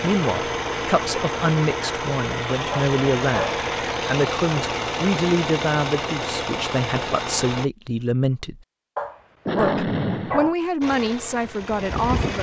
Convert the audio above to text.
Meanwhile, cups of unmixed wine went merrily around, and the crones greedily devoured the goose which they had but so lately lamented. Look, when we had money, Cypher got it off of